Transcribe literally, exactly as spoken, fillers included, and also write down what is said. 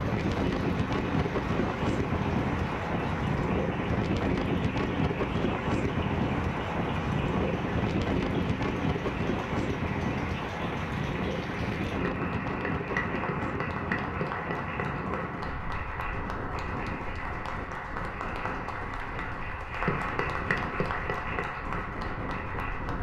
(no speech)